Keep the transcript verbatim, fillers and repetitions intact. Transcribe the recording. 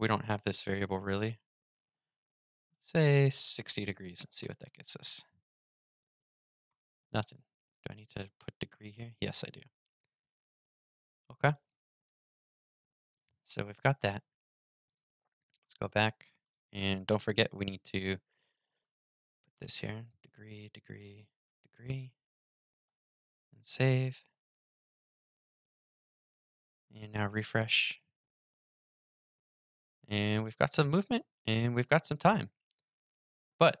We don't have this variable really. Say sixty degrees and see what that gets us. Nothing. Do I need to put degree here? Yes, I do. Okay. So we've got that. Let's go back. And don't forget, we need to put this here. Degree, degree, degree. And save. And now refresh. And we've got some movement and we've got some time. But